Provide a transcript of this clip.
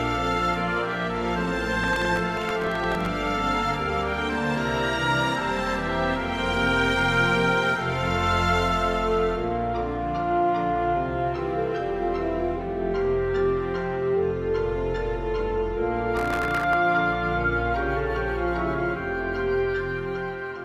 (no speech)